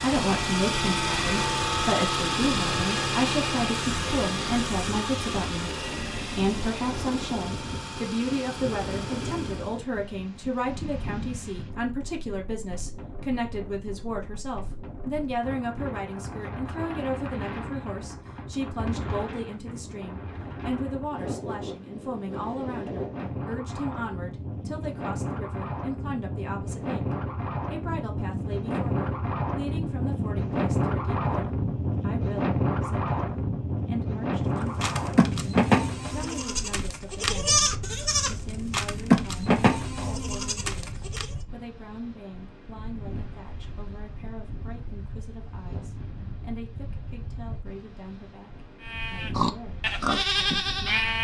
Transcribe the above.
I don't want to make things happen, but if they do happen, I shall try to keep cool and have my wits about me. And perhaps I shall. The beauty of the weather had tempted Old Hurricane to ride to the county seat on particular business, connected with his ward herself. Then gathering up her riding skirt and throwing it over the neck of her horse, she plunged boldly into the stream, and with the water splashing and foaming all around her, urged him onward till they crossed the river and climbed up the opposite bank. A bridle path lay before her, leading from the fording place through a deep wood. "I will," said Dolly, and marched on forward. Johnny was youngest of the family, a thin, wiry man, all 4 years, with a brown bang lying like a thatch over a pair of bright, inquisitive eyes, and a thick pigtail braided down her back. "I will."